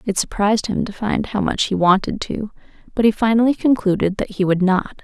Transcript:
It surprised him to find how much he wanted to, but he finally concluded that he would not.